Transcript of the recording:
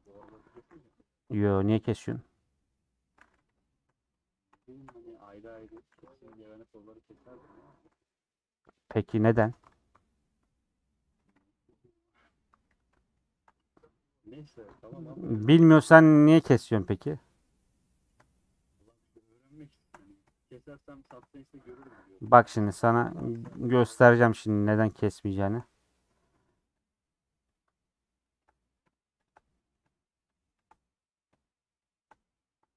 Yo, niye kesiyorsun? Peki neden? Neyse, tamam abi. Bilmiyorsan niye kesiyorsun peki? Kesersem sattıysa görürüm. Bak şimdi sana göstereceğim şimdi neden kesmeyeceğini.